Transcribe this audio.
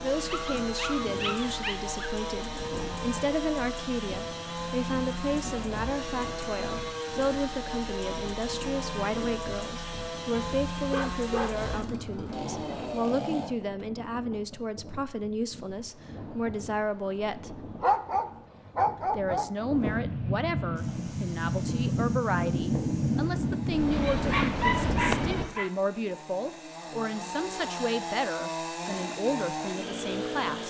Those who came as she did were usually disappointed. Instead of an Arcadia, they found a place of matter-of-fact toil, filled with a company of industrious, wide-awake girls who were faithfully improving their opportunities, while looking through them into avenues towards profit and usefulness, more desirable yet. There is no merit whatever in novelty or variety, unless the thing new or different is distinctly more beautiful, or in some such way better than an older thing of the same class.